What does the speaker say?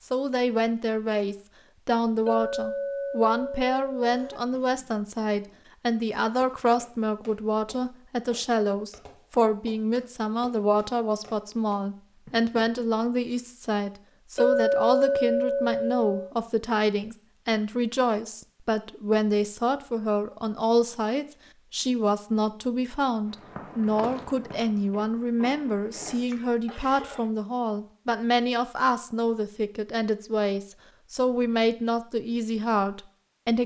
So they went their ways down the water. One pair went on the western side, and the other crossed Mirkwood Water at the shallows, for being midsummer the water was but small, and went along the east side, so that all the kindred might know of the tidings, and rejoice. But when they sought for her on all sides, she was not to be found, nor could anyone remember seeing her depart from the hall. But many of us know the thicket and its ways, so we made not the easy heart,